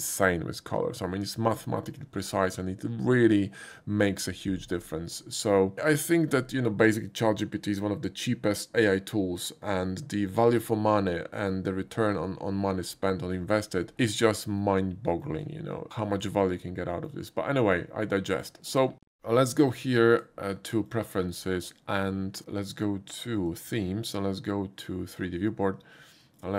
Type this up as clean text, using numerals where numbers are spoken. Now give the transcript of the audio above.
insane with colors. I mean, it's mathematically precise and it really makes a huge difference. So I think that, you know, basically ChatGPT is one of the cheapest AI tools, and the value for money and the return on money spent or invested is just mind-boggling, you know, how much value you can get out of this. But anyway, I digest. So let's go here to preferences, and let's go to themes, and let's go to 3D viewport.